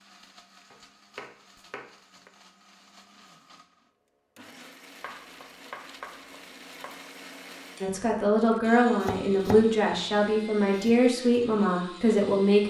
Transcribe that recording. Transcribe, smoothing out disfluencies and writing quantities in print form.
It's got the little girl on it in a blue dress. Shall be for my dear sweet mama, 'cause it will make